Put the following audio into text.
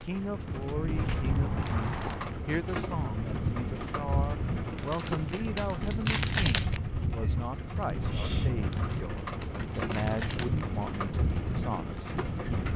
King of glory, King of peace, hear the song that sings a star. Welcome thee, thou heavenly King. Was not Christ our Savior pure? But Madge wouldn't want me to be dishonest.